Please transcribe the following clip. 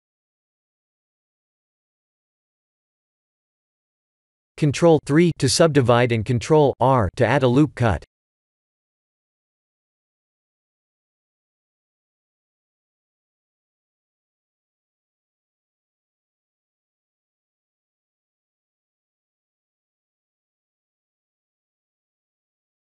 Control 3 to subdivide and Control R to add a loop cut.